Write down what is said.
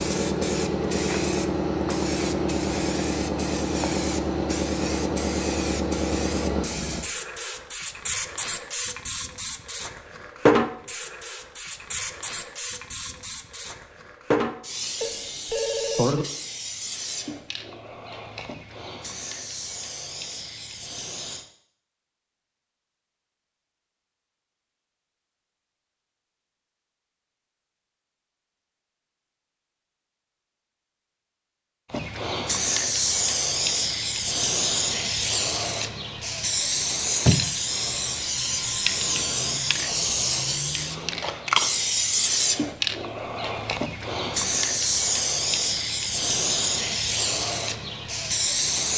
(no speech)